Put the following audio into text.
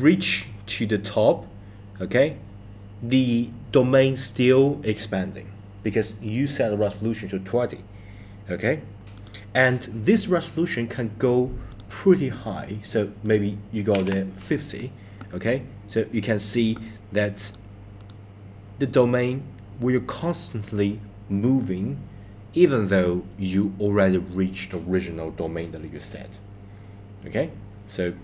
reach to the top, okay, the domain still expanding because you set the resolution to 20, okay, and this resolution can go pretty high, so maybe you go there 50, okay, so you can see that the domain will constantly moving even though you already reached the original domain that you set, okay, so